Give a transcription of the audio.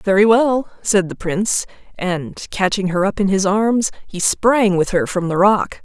"Very well," said the prince, and, catching her up in his arms, he sprang with her from the rock.